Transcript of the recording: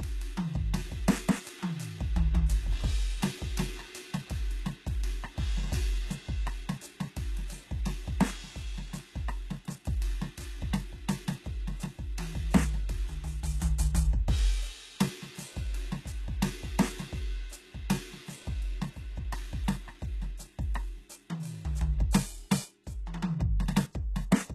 (no speech)